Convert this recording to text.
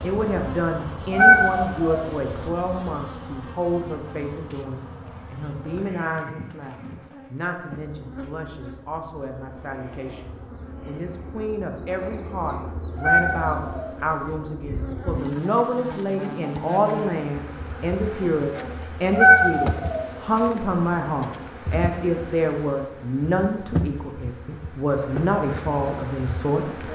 It would have done anyone good for 12 months to hold her face adorned, and her beaming eyes and smiles, not to mention blushes also at my salutation. And this queen of every heart ran about our rooms again, for the noblest lady in all the land, and the purest, and the sweetest, hung upon my heart, as if there was none to equal it, was not a fall of any sort.